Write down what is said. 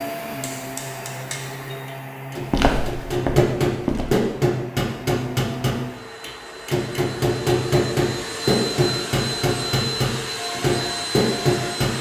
(no speech)